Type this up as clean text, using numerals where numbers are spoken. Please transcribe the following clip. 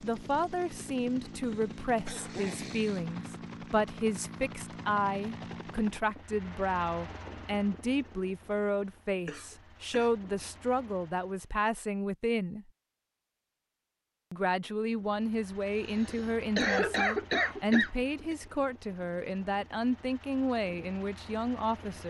The father seemed to repress his feelings, but his fixed eye, contracted brow, and deeply furrowed face showed the struggle that was passing within. Gradually won his way into her intimacy, and paid his court to her in that unthinking way in which young officers